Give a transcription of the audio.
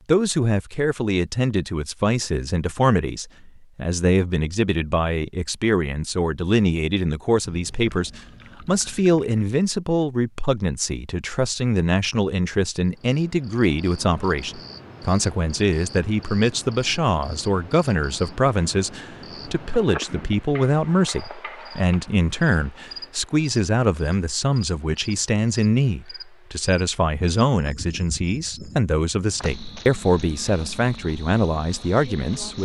Those who have carefully attended to its vices and deformities, as they have been exhibited by experience or delineated in the course of these papers, must feel invincible repugnancy to trusting the national interest in any degree to its operation. Consequence is that he permits the bashahs or governors of provinces to pillage the people without mercy, and in turn squeezes out of them the sums of which he stands in need, to satisfy his own exigencies and those of the state. Therefore, be satisfactory to analyze the arguments